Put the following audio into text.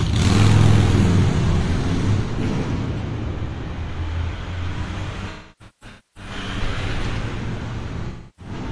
(no speech)